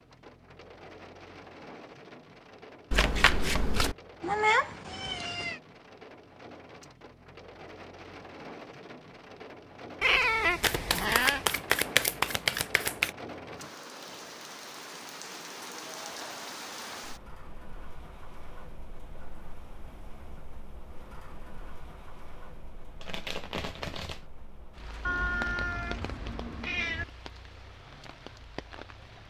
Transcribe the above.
Mama?